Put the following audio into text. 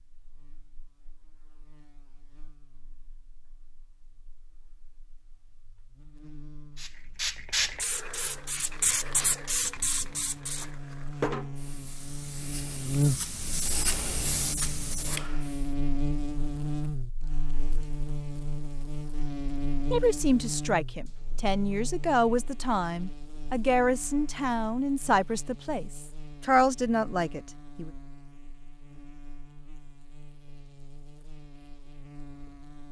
Never seemed to strike him. 10 years ago was the time. A garrison town in Cyprus the place. Charles did not like it.